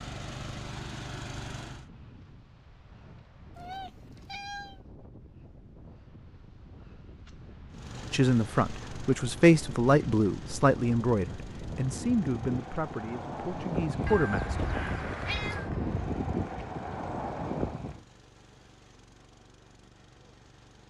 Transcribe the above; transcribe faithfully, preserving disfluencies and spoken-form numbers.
Which is in the front, which was faced with light blue, slightly embroidered, and seemed to have been the property of the Portuguese quartermaster.